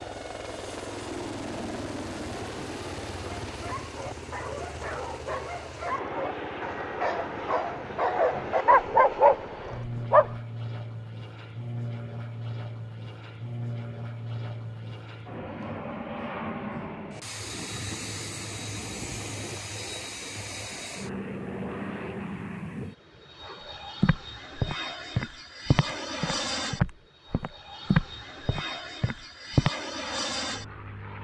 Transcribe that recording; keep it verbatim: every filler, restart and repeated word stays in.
(no speech)